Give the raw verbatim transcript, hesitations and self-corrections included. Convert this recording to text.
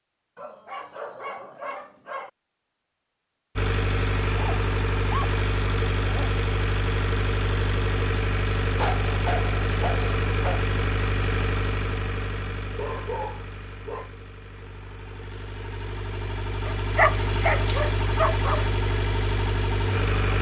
(no speech)